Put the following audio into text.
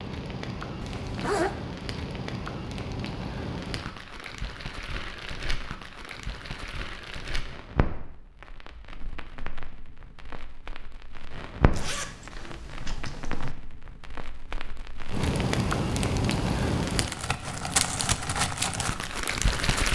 (no speech)